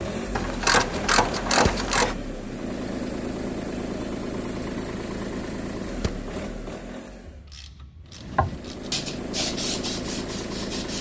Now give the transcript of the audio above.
(no speech)